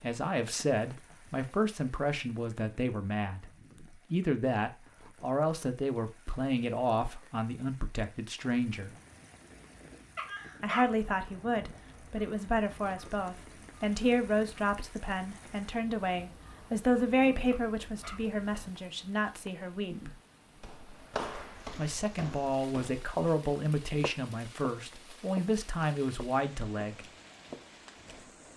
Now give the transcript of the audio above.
As I have said, my first impression was that they were mad. Either that, or else that they were playing it off on the unprotected stranger. I hardly thought he would, but it was better for us both. And here Rose dropped the pen and turned away, as though the very paper which was to be her messenger should not see her weep. My second ball was a colorable imitation of my first, only this time it was wide to leg.